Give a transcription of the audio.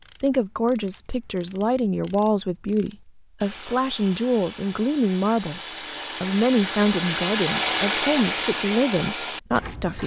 Think of gorgeous pictures lighting your walls with beauty, of flashing jewels and gleaming marbles, of many fountain gardens, of homes fit to live in, not stuffy